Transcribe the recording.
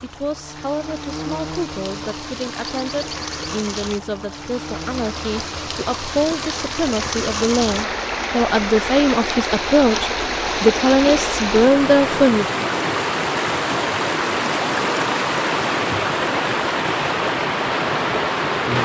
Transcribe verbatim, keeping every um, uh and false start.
It was, however, too small people that Putin attended, in the midst of that fearful anarchy, to uphold the supremacy of the law, for at the time of his approach the colonists burned their food.